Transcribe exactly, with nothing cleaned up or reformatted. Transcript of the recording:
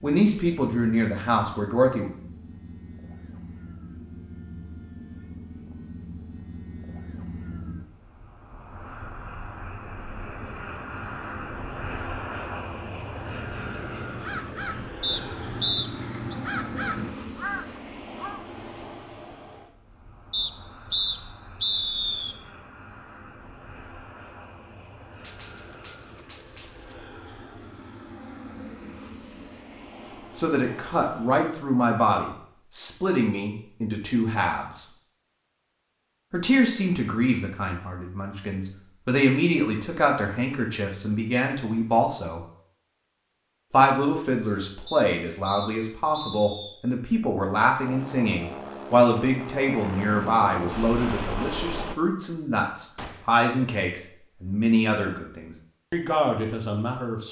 When these people drew near the house where Dorothy so that it cut right through my body, splitting me into two halves. Her tears seemed to grieve the kind-hearted Munchkins, for they immediately took out their handkerchiefs and began to weep also. Five little fiddlers played as loudly as possible, and the people were laughing and singing, while a big table nearby was loaded with delicious fruits and nuts, pies and cakes, and many other good things. Regard it as a matter of